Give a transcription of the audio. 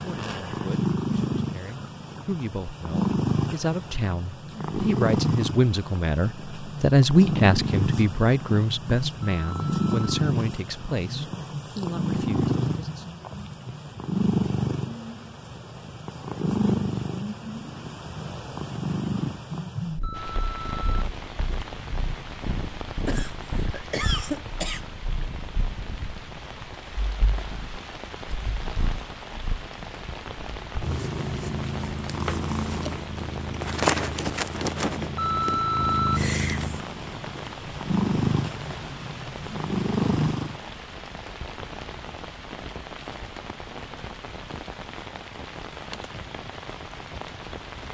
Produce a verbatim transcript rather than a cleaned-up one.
Wood, whom you both know, is out of town. He writes in his whimsical manner that as we ask him to be bridegroom's best man when the ceremony takes place, he will not refuse the visits.